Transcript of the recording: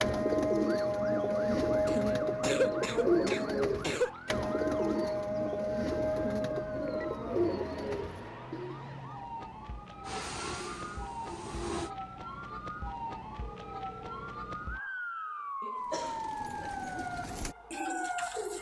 (no speech)